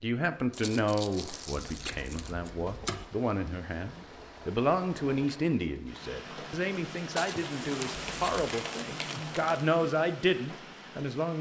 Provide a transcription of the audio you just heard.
Do you happen to know what became of that watch? The one in her hand? It belonged to an East Indian, you said. Amy thinks I didn't do this horrible thing. God knows I didn't. And as long